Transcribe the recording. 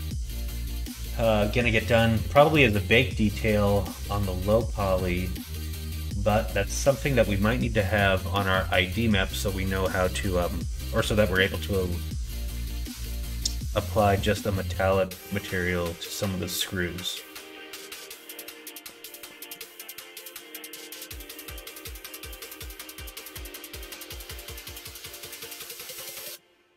gonna get done probably as a bake detail on the low poly, but that's something that we might need to have on our ID map so we know how to, or so that we're able to apply just a metallic material to some of the screws.